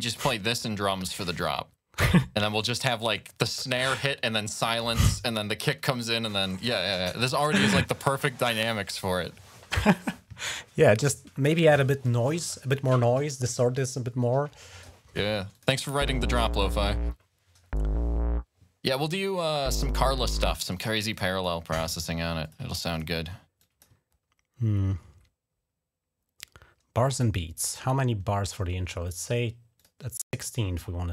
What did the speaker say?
Just play this in drums for the drop. And then we'll just have like the snare hit and then silence and then the kick comes in and then yeah. This already is like the perfect dynamics for it. Yeah, just maybe add a bit more noise, distort this a bit more. Yeah. Thanks for writing the drop, Lo-Fi. Yeah, we'll do some Carla stuff, some crazy parallel processing on it. It'll sound good. Bars and beats. How many bars for the intro? Let's say that's 16 if we want to